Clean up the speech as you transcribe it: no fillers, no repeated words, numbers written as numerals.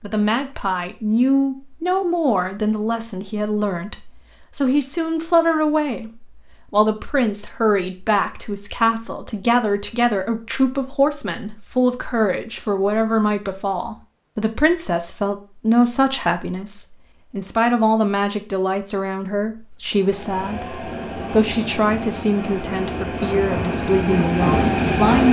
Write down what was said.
But the magpie knew no more than the lesson he had learnt, so he soon fluttered away, while the prince hurried back to his castle to gather together a troop of horsemen full of courage for whatever might befall. But the princess felt no such happiness. In spite of all the magic delights around her, she was sad, though she tried to seem content for fear of displeasing the wrong, flying